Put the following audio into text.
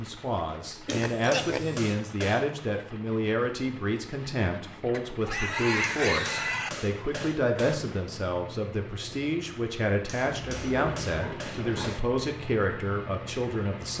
squaws, and as with Indians, the adage that familiarity breeds contempt holds with peculiar force. They quickly divested themselves of the prestige which had attached at the outset to their supposed character of children of the sun.